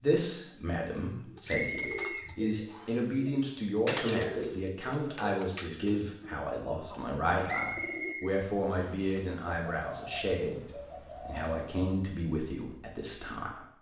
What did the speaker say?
This, madam, said he, is, in obedience to your commands, the account I was to give how I lost my right eye, wherefore my beard and eyebrows are shaved, and how I came to be with you at this time.